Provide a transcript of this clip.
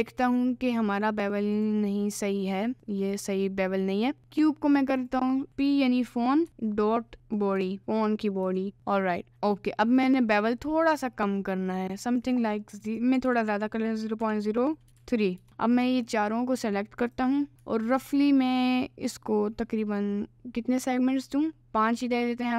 देखता हूँ कि हमारा बेवल नहीं सही है, ये सही बेवल नहीं है। क्यूब को मैं करता हूँ P यानी फोन डॉट बॉडी, फोन की बॉडी। Alright, okay. अब मैंने बेवल थोड़ा सा कम करना है, समथिंग लाइक मैं थोड़ा ज़्यादा कर लें 0.03। अब मैं ये चारों को सेलेक्ट करता हूँ और रफली मैं इसको तकरीबन कितने सेगमेंट्स दूँ, 5 ही दे देते हैं